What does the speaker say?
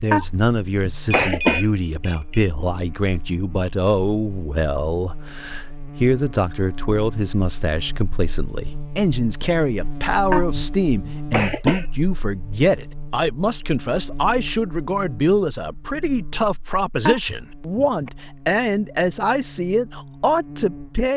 There's none of your sissy beauty about Bill, I grant you, but oh, well. Here the doctor twirled his mustache complacently. Engines carry a power of steam, and don't you forget it. I must confess I should regard Bill as a pretty tough proposition. Want, and as I see it, ought to pay.